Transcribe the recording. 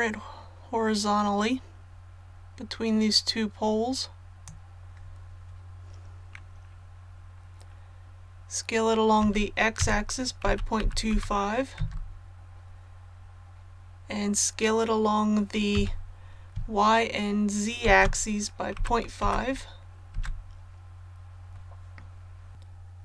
it horizontally between these two poles. Scale it along the x-axis by 0.25 and scale it along the y and z axes by 0.5.